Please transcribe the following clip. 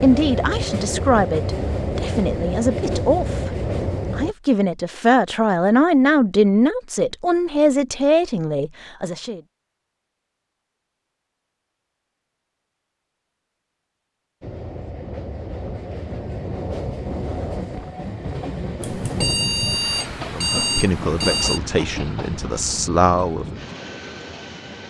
Indeed, I should describe it, definitely, as a bit off. I have given it a fair trial, and I now denounce it unhesitatingly as a shade. Pinnacle of exaltation into the slough of